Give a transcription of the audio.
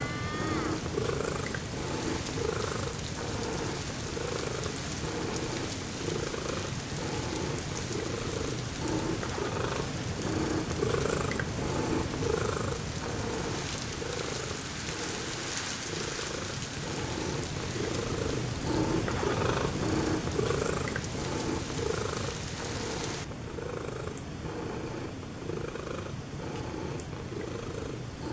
(no speech)